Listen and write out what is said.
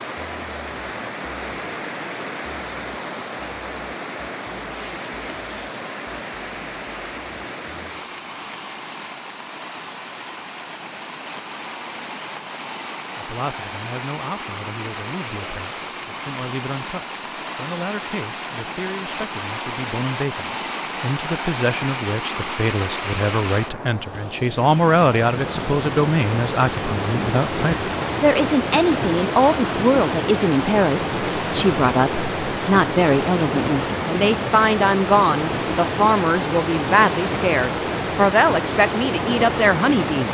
Velocity gun has no option whether he will remove the apparent friction or leave it untouched. For in the latter case, the theory respecting this would be Bonum Bacon's, into the possession of which the fatalist would have a right to enter and chase all morality out of its supposed domain as occupying it without title. There isn't anything in all this world that isn't in Paris, she brought up, not very elegantly. When they find I'm gone, the farmers will be badly scared, for they'll expect me to eat up their honeybees.